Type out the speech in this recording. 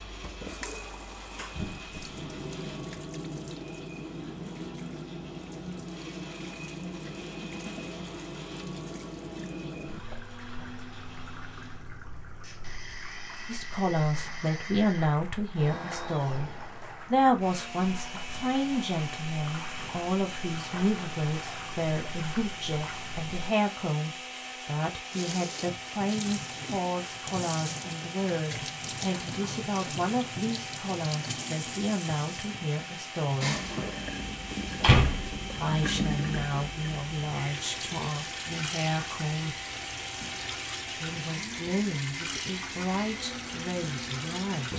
Scholars let me allow to hear a story. There was once a fine gentleman, all of whose movables were a bootjack and a hair-comb, but he had the finest false collars in the world, and it is about one of these collars that we are now to hear a story. I shall now be obliged to ask you, Haircomb. It was glowing with a bright rosy light.